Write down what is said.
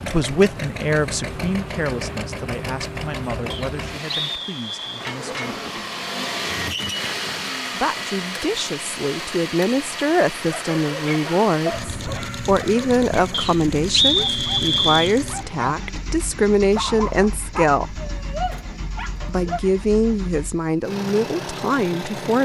It was with an air of supreme carelessness that I asked my mother whether she had been pleased with Miss Wheatley. But judiciously to administer a system of rewards, or even of commendations, requires tact, discrimination, and skill. By giving his mind a little time to form